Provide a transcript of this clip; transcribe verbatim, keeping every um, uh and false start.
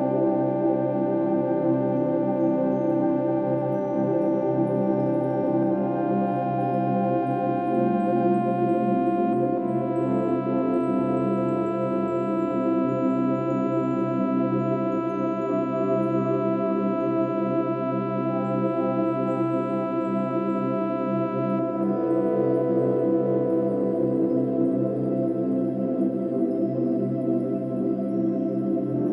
(no speech)